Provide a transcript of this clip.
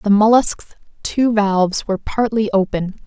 The mollusk's 2 valves were partly open,